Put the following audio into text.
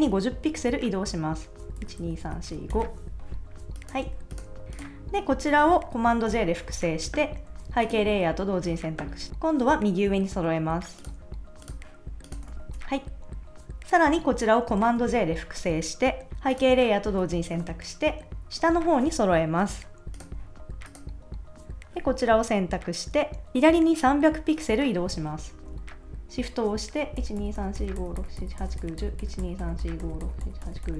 に50ピクセル移動します。12345。はい。でこちらをコマンド J で複製して背景レイヤーと同時に選択して、今度は右上に揃えます。はい。さらにこちらをコマンド J で複製して背景レイヤーと同時に選択して下の方に揃えます。でこちらを選択して左に300ピクセル移動します。シフトを押して12345678910 12345678910